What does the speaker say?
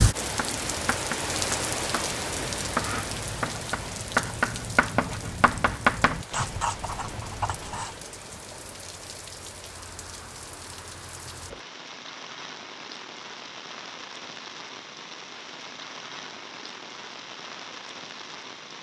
(no speech)